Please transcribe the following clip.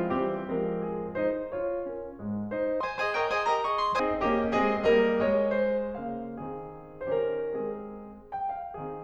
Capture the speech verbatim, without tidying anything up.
(no speech)